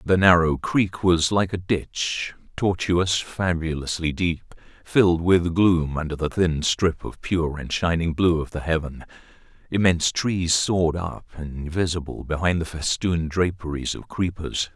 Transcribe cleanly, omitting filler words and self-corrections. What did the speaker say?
The narrow creek was like a ditch, tortuous, fabulously deep, filled with gloom under the thin strip of pure and shining blue of the heaven. Immense trees soared up, invisible behind the festooned draperies of creepers.